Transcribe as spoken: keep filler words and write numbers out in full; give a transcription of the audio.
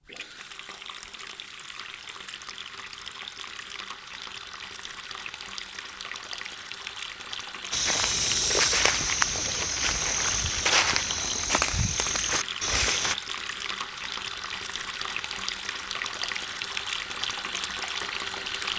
(no speech)